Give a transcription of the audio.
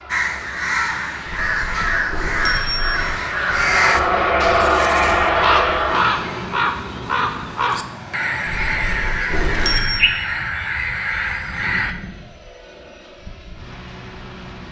(no speech)